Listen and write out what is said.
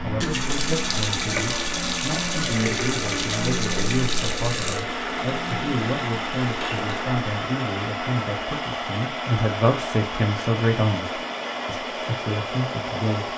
However, it is going to be not something that you want to live with years if possible. But if you love your friend to the extent that you were the friend that purchased him and had vouchsafed him so great honors, if you were tempted to give